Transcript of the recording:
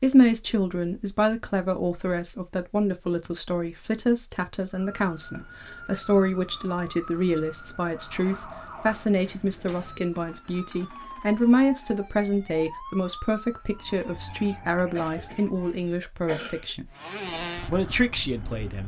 Ismay's Children is by the clever authoress of that wonderful little story Flitters, Tatters, and the Counsellor, a story which delighted the realists by its truth, fascinated Mr. Ruskin by its beauty, and remains to the present day the most perfect picture of street Arab life in all English prose fiction. What a trick she had played him!